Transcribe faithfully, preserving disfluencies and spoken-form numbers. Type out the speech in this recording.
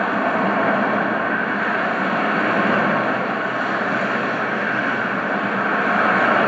(no speech)